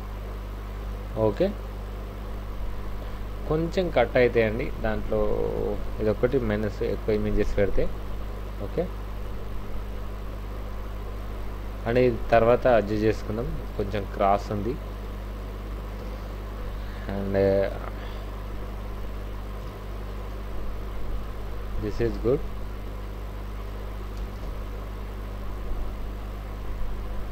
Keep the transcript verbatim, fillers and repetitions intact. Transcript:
Okay, కొంచెం cut అవుతాయండి దాంట్లో, ఇదొకటి మైనస్ ఎక్కువ ఇమేజెస్ పెడితే. ఓకే, అండ్ తర్వాత అడ్జస్ట్ చేసుకుందాం, కొంచెం క్రాస్ ఉంది. And this is good.